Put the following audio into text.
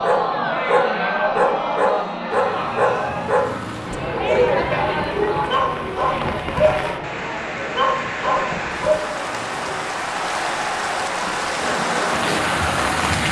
(no speech)